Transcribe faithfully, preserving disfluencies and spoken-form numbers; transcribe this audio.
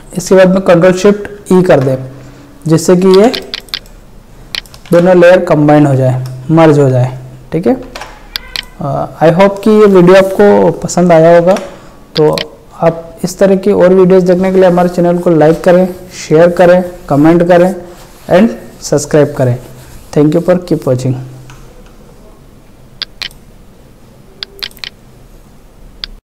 इसके बाद में कंट्रोल शिफ्ट ई कर दें जिससे कि ये दोनों लेयर कंबाइन हो जाए, मर्ज हो जाए। ठीक है, आई होप कि ये वीडियो आपको पसंद आया होगा। तो आप इस तरह की और वीडियोस देखने के लिए हमारे चैनल को लाइक करें, शेयर करें, कमेंट करें एंड सब्सक्राइब करें। Thank you for keep watching.